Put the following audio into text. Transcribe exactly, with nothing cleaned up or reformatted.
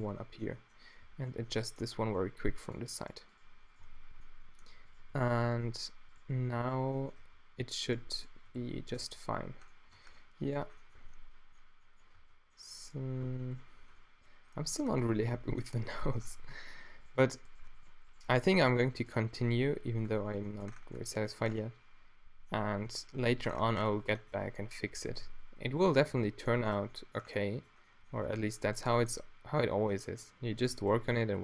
one up here and adjust this one very quick from this side. And now it should be just fine. Yeah. So I'm still not really happy with the nose, but I think I'm going to continue even though I'm not very satisfied yet, and later on I will get back and fix it. It will definitely turn out okay, or at least that's how it's how it always is. You just work on it and